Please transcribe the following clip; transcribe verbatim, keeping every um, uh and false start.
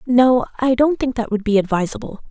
No, I don't think that would be advisable.